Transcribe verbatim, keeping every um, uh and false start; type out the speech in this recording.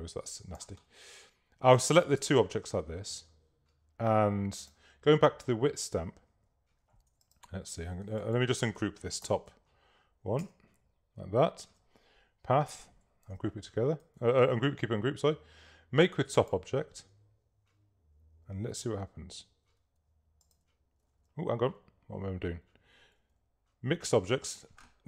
So that's nasty. I'll select the two objects like this, and going back to the width stamp, let's see, I'm gonna, uh, let me just ungroup this top one, like that. Path, ungroup it together, uh, uh, ungroup, keep it ungrouped, sorry. Make with top object, and let's see what happens. Oh, hang on, what am I doing? Mixed objects,